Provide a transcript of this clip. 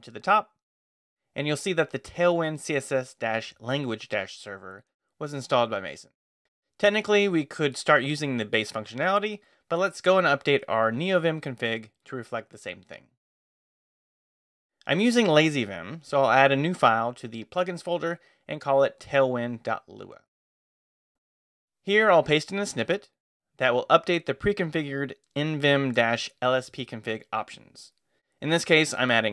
to the top, and you'll see that the Tailwind CSS-language-server was installed by Mason. Technically, we could start using the base functionality, but let's go and update our NeoVim config to reflect the same thing. I'm using LazyVim, so I'll add a new file to the plugins folder and call it tailwind.lua. Here I'll paste in a snippet that will update the pre-configured nvim-lspconfig options. In this case, I'm adding